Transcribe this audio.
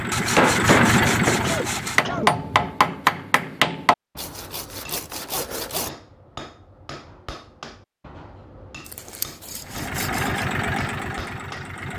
(no speech)